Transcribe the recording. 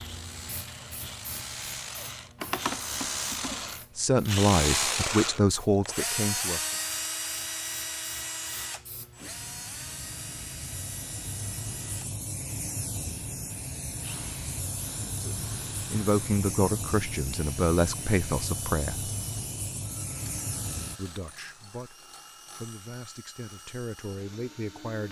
Certain lies at which those hordes that came to us. Invoking the God of Christians in a burlesque pathos of prayer. The Dutch, but from the vast extent of territory lately acquired